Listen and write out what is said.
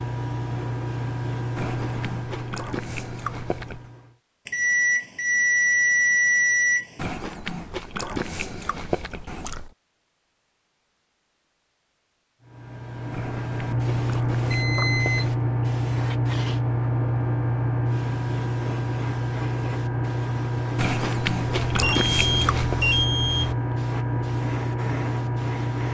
(no speech)